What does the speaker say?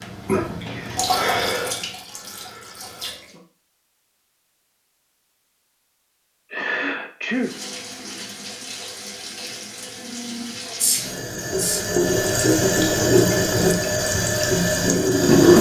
Cheers.